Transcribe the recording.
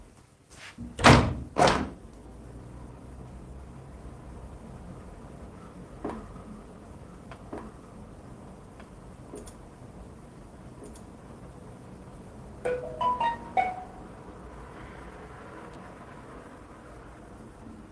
(no speech)